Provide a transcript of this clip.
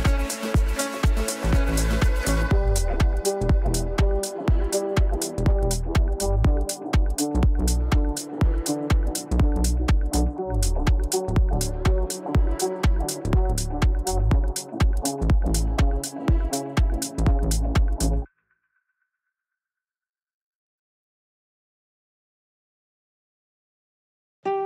(no speech)